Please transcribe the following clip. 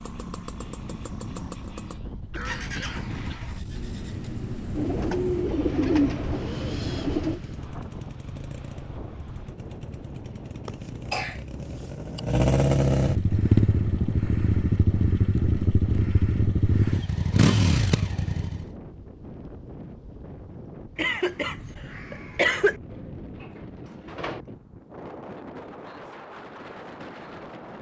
(no speech)